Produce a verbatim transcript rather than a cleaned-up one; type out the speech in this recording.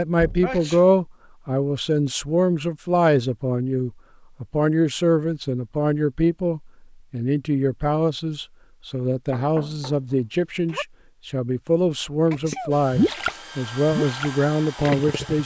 Let my people go, I will send swarms of flies upon you, upon your servants and upon your people, and into your palaces, so that the houses of the Egyptians shall be full of swarms of flies, as well as the ground upon which they